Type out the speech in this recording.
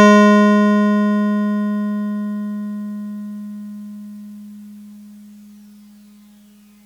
(no speech)